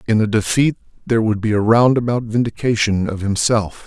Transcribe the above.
In a defeat, there would be a roundabout vindication of himself.